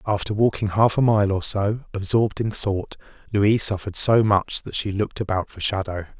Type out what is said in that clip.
After walking half a mile or so, absorbed in thought, Louise suffered so much that she looked about for Shadow.